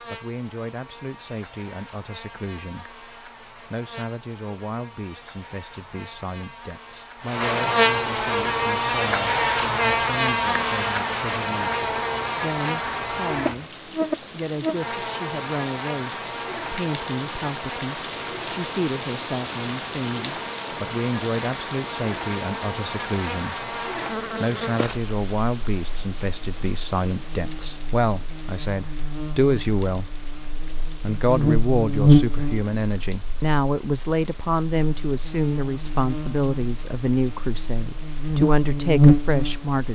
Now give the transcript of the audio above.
but we enjoyed absolute safety and utter seclusion. No savages or wild beasts infested these silent depths. My word, that as if she had run away, panting, palpitant, she seated herself on the sand. But we enjoyed absolute safety and utter seclusion. No savages or wild beasts infested these silent depths. Well, I said, do as you will, and God reward your superhuman energy. Now it was laid upon them to assume the responsibilities of a new crusade, to undertake a fresh martyrdom.